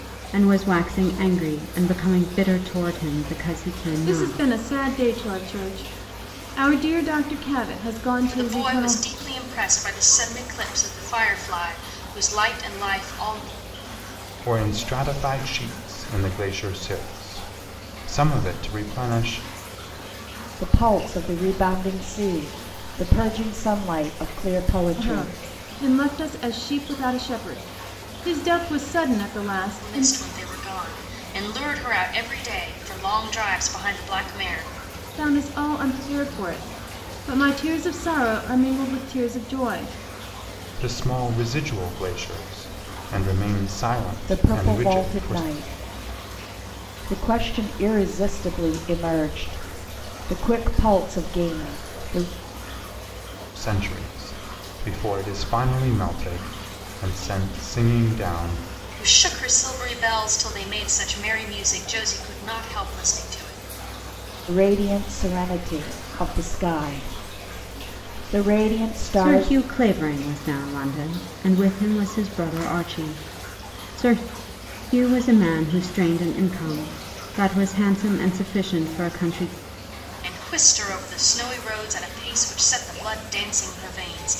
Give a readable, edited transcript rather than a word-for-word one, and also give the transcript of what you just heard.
and was waxing angry and becoming bitter toward him because he came not. This has been a sad day to our church. Our dear Dr. Cabot has gone to his eternal... The boy was deeply impressed by the sudden eclipse of the firefly, whose light and life all... were in stratified sheets in the glacier sills, some of it to replenish the pulse of the rebounding sea, the purging sunlight of clear poetry, and left us as sheep without a shepherd. His death was sudden at the last, and when they were gone, and lured her out every day for long drives behind the black mare. Found us all unprepared for it. But my tears of sorrow are mingled with tears of joy. The small residual glaciers, and remain silent the purple and vaulted night. The question irresistibly emerged. The quick pulse of gaming. Centuries before it is finally melted and sent singing down. Who shook her silvery bells till they made such merry music Josie could not help listening to it. The radiant serenity of the sky. The radiant stars. Sir Hugh Clavering was now in London, and with him was his brother Archie. Sir Hugh was a man who strained an income that was handsome and sufficient for a country, and whisked her over the snowy roads at a pace which set the blood dancing in her veins,